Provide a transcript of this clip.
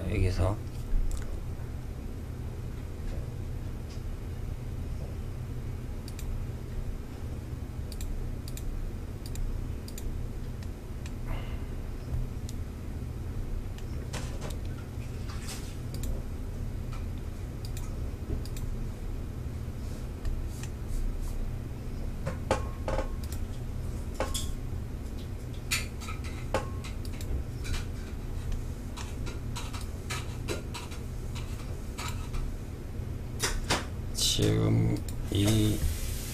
여기서 지금 이